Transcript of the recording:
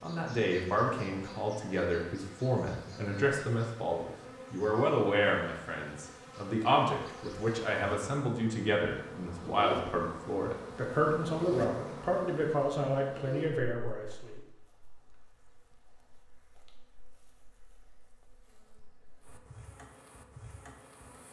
On that day, Barbicane called together his foremen and addressed them as follows. You are well aware, my friends, of the object with which I have assembled you together in this wild part of Florida. The curtains on the rug, partly because I like plenty of air where I sleep.